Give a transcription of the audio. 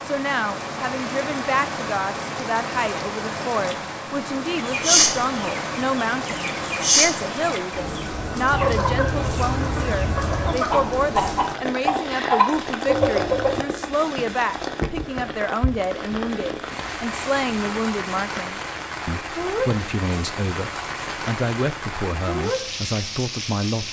So now, having driven back the Goths to that height over the ford, which indeed was no stronghold, no mountain, scarce a hill even, naught but a gentle swelling of the earth, they forbore them, and raising up the whoop of victory, drew slowly aback, picking up their own dead and wounded, and slaying the wounded markmen. When the funeral was over, and I wept for poor Hermann, as I thought that my lot